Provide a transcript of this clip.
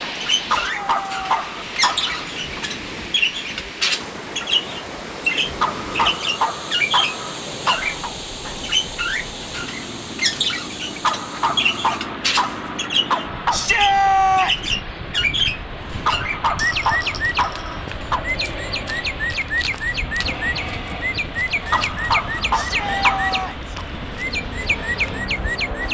(no speech)